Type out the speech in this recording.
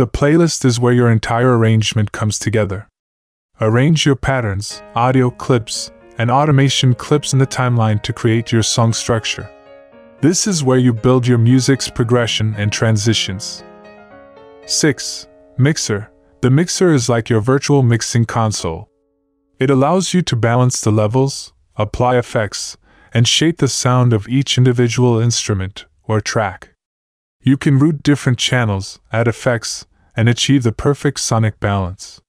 The playlist is where your entire arrangement comes together. Arrange your patterns, audio clips, and automation clips in the timeline to create your song structure. This is where you build your music's progression and transitions. 6. Mixer. The mixer is like your virtual mixing console. It allows you to balance the levels, apply effects, and shape the sound of each individual instrument or track. You can route different channels, add effects, and achieve the perfect sonic balance.